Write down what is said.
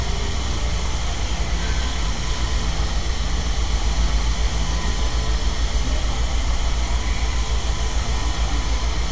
(no speech)